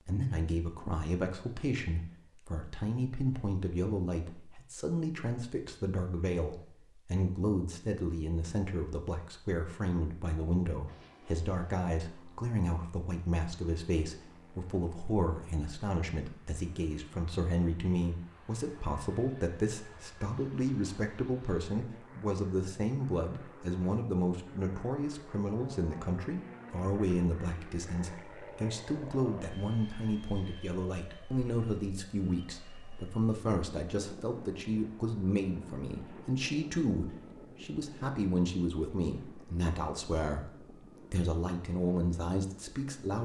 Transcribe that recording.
and then I gave a cry of exultation, for a tiny pinpoint of yellow light had suddenly transfixed the dark veil, and glowed steadily in the center of the black square framed by the window. His dark eyes, glaring out of the white mask of his face, were full of horror and astonishment as he gazed from Sir Henry to me. Was it possible that this stolidly respectable person was of the same blood as one of the most notorious criminals in the country? Far away in the black distance, there still glowed that one tiny point of yellow light. Only known her these few weeks, but from the first I just felt that she was made for me, and she too. She was happy when she was with me, and that I'll swear. There's a light in Orland's eyes that speaks loud